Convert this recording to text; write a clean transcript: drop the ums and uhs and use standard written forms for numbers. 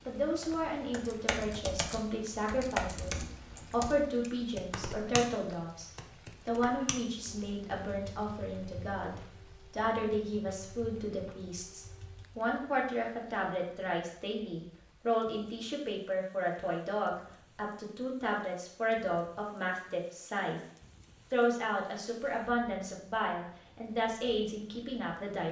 But those who are unable to purchase complete sacrifices offer 2 pigeons or turtle doves, the one of which is made a burnt offering to God. The other they give as food to the priests. 1/4 of a tablet thrice daily, rolled in tissue paper for a toy dog, up to 2 tablets for a dog of mastiff size, throws out a superabundance of bile and thus aids in keeping up the diet.